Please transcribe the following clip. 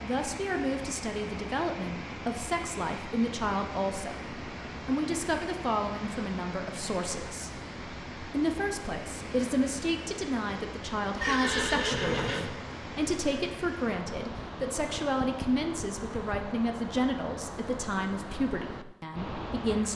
Thus, we are moved to study the development of sex life in the child also, and we discover the following from a number of sources. In the first place, it is a mistake to deny that the child has a sexual life, and to take it for granted that sexuality commences with the ripening of the genitals at the time of puberty and begins